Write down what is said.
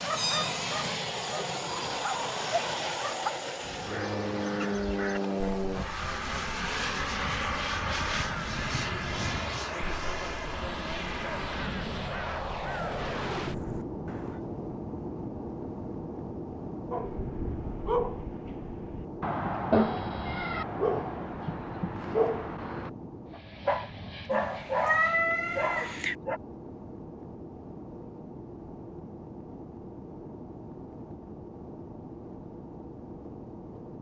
(no speech)